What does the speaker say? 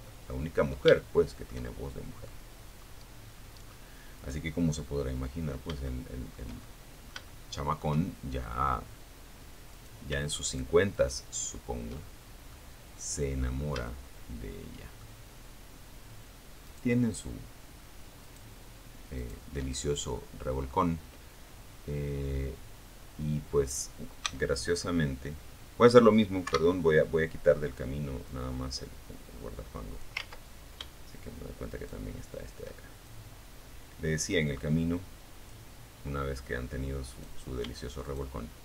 La única mujer, pues, que tiene voz de mujer. Así que, como se podrá imaginar, pues el chamacón ya en sus 50s, supongo, se enamora de ella. Tienen su delicioso revolcón. Y pues, graciosamente, voy a hacer lo mismo, perdón, voy a quitar del camino nada más el guardafango. Así que me doy cuenta que también está este de acá. Le decía, en el camino, una vez que han tenido su delicioso revolcón,